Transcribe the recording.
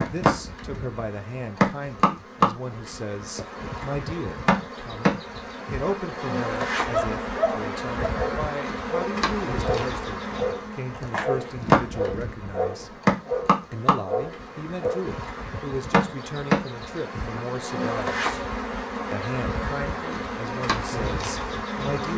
This took her by the hand kindly, as one who says, "My dear, come." It opened for her as if, for a time, "Why, how do you do, Mr. Hurston?" came from the first individual recognized. In the lobby he met Drewitt, who was just returning from a trip for more cigars. The hand kindly, as one who says, "My dear."